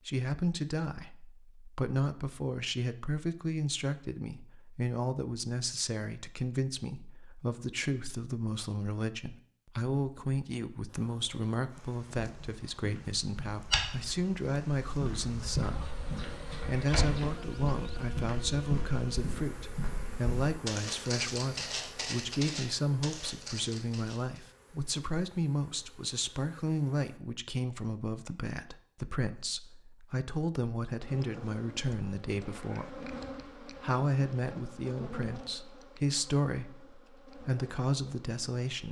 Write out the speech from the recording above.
She happened to die, but not before she had perfectly instructed me in all that was necessary to convince me of the truth of the Muslim religion. I will acquaint you with the most remarkable effect of his greatness and power. I soon dried my clothes in the sun, and as I walked along I found several kinds of fruit, and likewise fresh water, which gave me some hopes of preserving my life. What surprised me most was a sparkling light which came from above the bed. The prince, I told them what had hindered my return the day before, how I had met with the young prince, his story, and the cause of the desolation